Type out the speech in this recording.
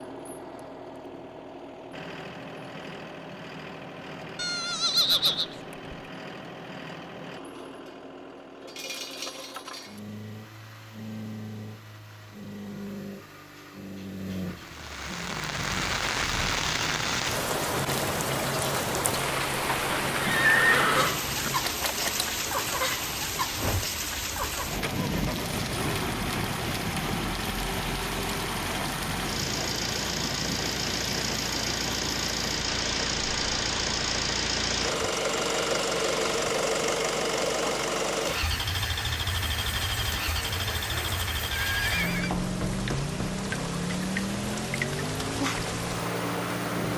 (no speech)